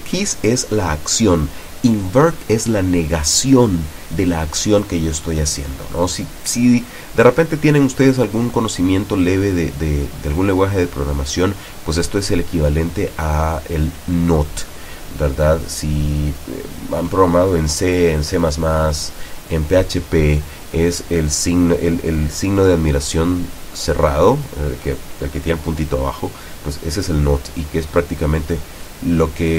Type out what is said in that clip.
His es la acción. Invert es la negación de la acción que yo estoy haciendo, ¿no? Si de repente tienen ustedes algún conocimiento leve de algún lenguaje de programación, pues esto es el equivalente a el not, ¿verdad? Si han programado en C, en C++, en PHP, es el signo de admiración cerrado, el que tiene el puntito abajo, pues ese es el not, y que es prácticamente lo que